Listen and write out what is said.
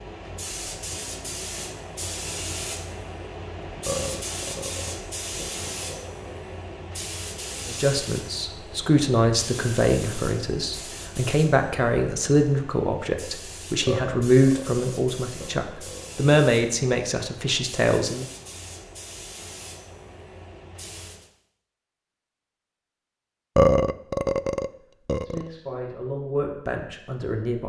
Adjustments scrutinised the conveying apparatus and came back carrying a cylindrical object which he had removed from an automatic chuck. The mermaids he makes out of fishes' tails and satisfied a long workbench under a nearby